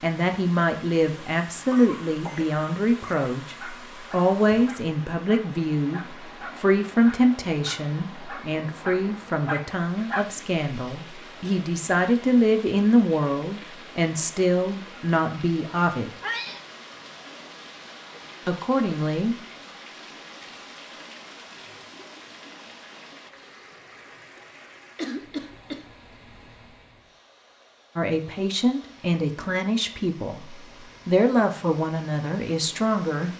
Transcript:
and that he might live absolutely beyond reproach, always in public view, free from temptation, and free from the tongue of scandal, he decided to live in the world and still not be of it. Accordingly, are a patient and a clannish people. Their love for one another is stronger